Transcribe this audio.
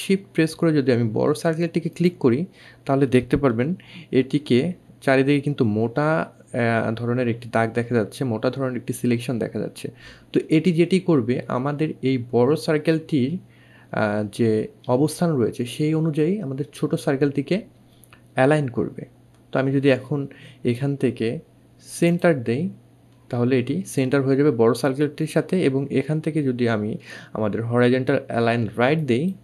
Shift press করে যদি আমি বড় সার্কেলটিকে ক্লিক করি তাহলে দেখতে পারবেন এটিকে চারিদিকে কিন্তু মোটা ধরনের একটি দাগ দেখা যাচ্ছে, মোটা ধরনের একটি সিলেকশন দেখা যাচ্ছে। তো এটি যেটি করবে আমাদের এই বড় সার্কেলটির যে অবস্থান রয়েছে সেই অনুযায়ী আমাদের ছোট সার্কেলটিকে অ্যালাইন করবে। তো আমি যদি এখন এখান থেকে সেন্টার দেই তাহলে এটি সেন্টার হয়ে যাবে বড় সার্কেলটির সাথে, এবং এখান থেকে যদি আমি আমাদের হরাইজন্টাল অ্যালাইন রাইট দেই